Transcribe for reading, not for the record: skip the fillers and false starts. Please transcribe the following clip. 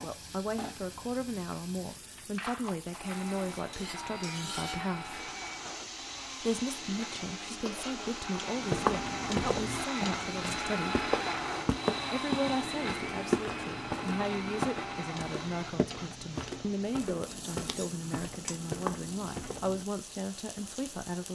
Well, I waited for a quarter of an hour or more, when suddenly there came a noise like people struggling inside the house. There's Miss Mitchell. She's been so good to me all this year, and helped me so much with what I studied. Every word I say is the absolute truth, and how you use it is a matter of no consequence to me. In the many billets which I have filled in America during my wandering life, I was once janitor and sweeper out of the